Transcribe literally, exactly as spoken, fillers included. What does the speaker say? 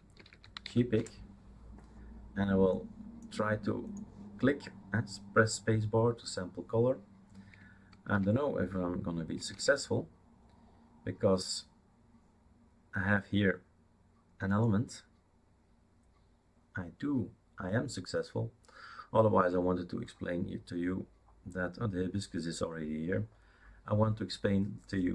keypick, and I will try to click and press spacebar to sample color. I don't know if I'm gonna be successful, because I have here an element. I do, I am successful. Otherwise, I wanted to explain it to you that oh, the hibiscus is already here. I want to explain to you